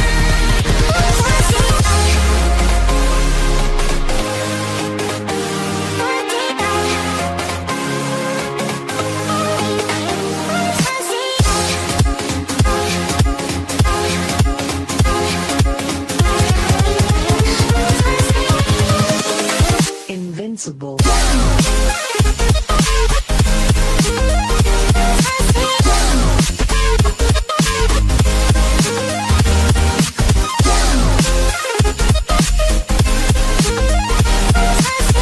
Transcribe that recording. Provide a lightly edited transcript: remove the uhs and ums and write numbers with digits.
Invincible.